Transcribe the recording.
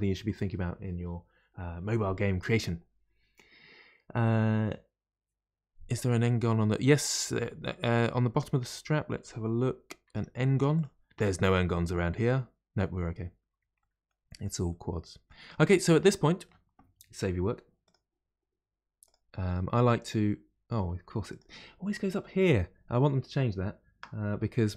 you should be thinking about in your mobile game creation. Is there an N-gon on the... Yes, on the bottom of the strap, let's have a look. An N-gon. There's no N-gons around here. Nope, we're okay. It's all quads. Okay, so at this point, save your work. I like to... Oh, of course, it always goes up here. I want them to change that because